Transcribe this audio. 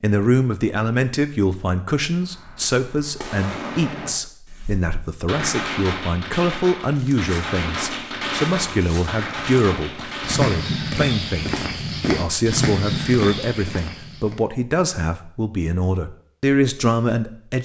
In the room of the Alimentive, you'll find cushions, sofas, and eeks. In that of the Thoracic, you'll find colourful, unusual things. The Muscular will have durable, solid, plain things. The Osseous will have fewer of everything, but what he does have will be in order. Serious drama and